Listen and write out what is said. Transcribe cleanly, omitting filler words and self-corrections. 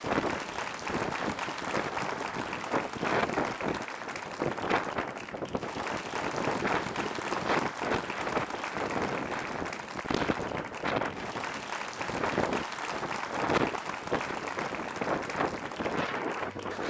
(no speech)